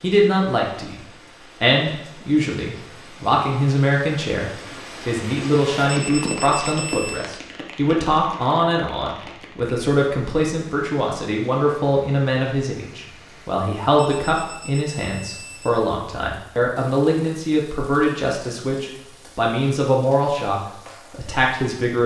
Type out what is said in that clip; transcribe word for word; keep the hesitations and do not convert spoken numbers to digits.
He did not like tea, and, usually, rocking his American chair, his neat little shiny boots crossed on the footrest, he would talk on and on, with a sort of complacent virtuosity wonderful in a man of his age, while he held the cup in his hands for a long time. A malignancy of perverted justice which, by means of a moral shock, attacked his vigorous